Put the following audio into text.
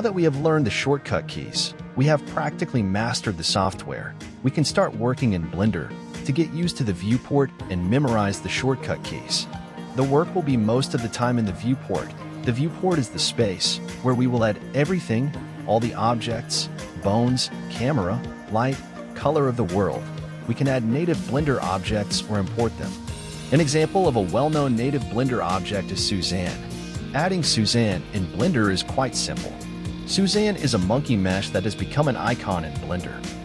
Now that we have learned the shortcut keys, we have practically mastered the software. We can start working in Blender to get used to the viewport and memorize the shortcut keys. The work will be most of the time in the viewport. The viewport is the space where we will add everything, all the objects, bones, camera, light, color of the world. We can add native Blender objects or import them. An example of a well-known native Blender object is Suzanne. Adding Suzanne in Blender is quite simple. Suzanne is a monkey mesh that has become an icon in Blender.